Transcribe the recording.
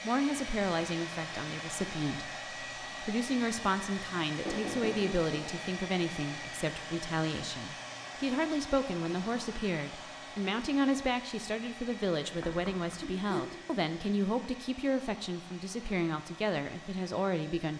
More has a paralyzing effect on the recipient, producing a response in kind that takes away the ability to think of anything except retaliation. He had hardly spoken when the horse appeared, and mounting on his back she started for the village where the wedding was to be held. Well then, can you hope to keep your affection from disappearing altogether if it has already begun